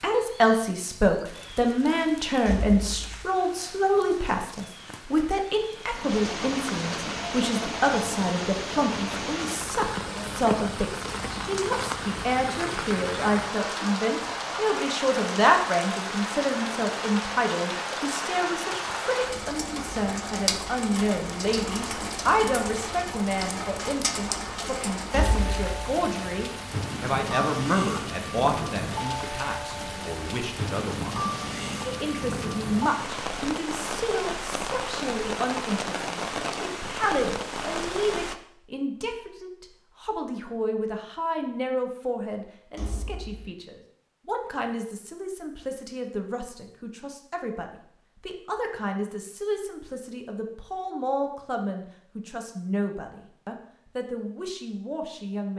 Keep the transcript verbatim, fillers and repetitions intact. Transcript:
As Elsie spoke, the man turned and strolled slowly past us, with that ineffable insolence which is the other side of the flunkey's insufferable self-effacement. He must be heir to a peerage, I felt convinced. Nobody short of that rank would consider himself entitled to stare with such great unconcern at an unknown lady. I don't respect a man, for instance, for confessing to a forgery. Have I ever murmured at aught that came to pass, or wished it otherwise? It interested me much, and it is still exceptionally uninteresting. A pallid, anemic, indifferent hobbledehoy with a high, narrow forehead and sketchy features. One kind is the silly simplicity of the rustic who trusts everybody. The other kind is the silly simplicity of the Pall Mall clubman who trusts nobody. That the wishy-washy young man